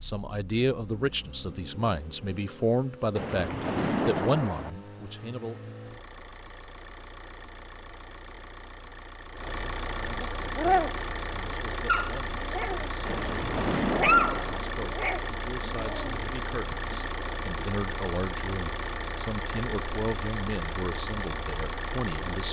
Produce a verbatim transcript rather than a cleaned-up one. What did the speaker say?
Some idea of the richness of these mines may be formed by the fact that one mine, which Hannibal a large room. Some ten or twelve young men were assembled there, twenty in the